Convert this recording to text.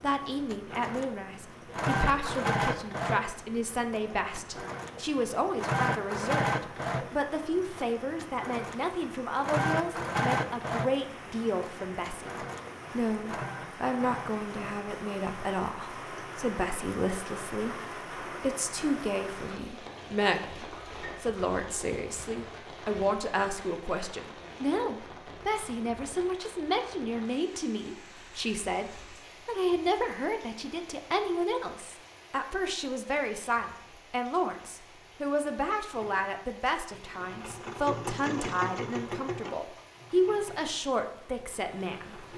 That evening, at moonrise, he passed through the kitchen dressed in his Sunday best. She was always rather reserved, but the few favors that meant nothing from other girls meant a great deal from Bessie. "No, I'm not going to have it made up at all," said Bessie listlessly. "It's too gay for me." "Meg," said Lawrence seriously, "I want to ask you a question." "No, Bessie never so much as mentioned your name to me," she said, "and I had never heard that she did to anyone else." At first she was very silent, and Lawrence, who was a bashful lad at the best of times, felt tongue-tied and uncomfortable. He was a short, thick-set man,